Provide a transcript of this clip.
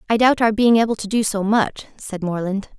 "I doubt our being able to do so much," said Morland.